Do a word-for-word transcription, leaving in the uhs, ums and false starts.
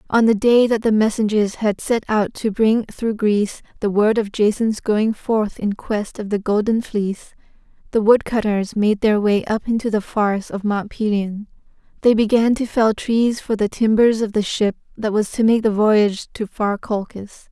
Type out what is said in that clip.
On the day that the messengers had set out to bring through Greece the word of Jason's going forth in quest of the golden fleece, the woodcutters made their way up into the forest of Mount Pelion. They began to fell trees for the timbers of the ship that was to make the voyage to far Colchis.